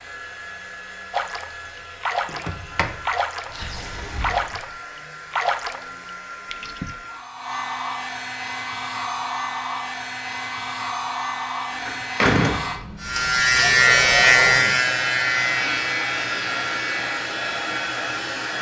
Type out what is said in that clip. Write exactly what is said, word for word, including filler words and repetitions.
(no speech)